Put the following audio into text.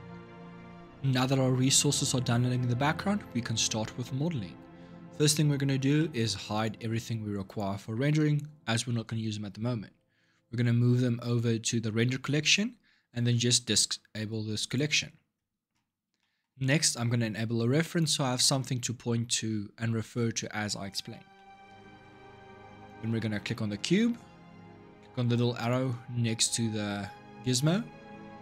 Now that our resources are downloading in the background, we can start with modeling. First thing we're going to do is hide everything we require for rendering, as we're not going to use them at the moment. We're going to move them over to the render collection and then just disable this collection. Next, I'm going to enable a reference so I have something to point to and refer to as I explain. Then we're going to click on the cube, click on the little arrow next to the gizmo,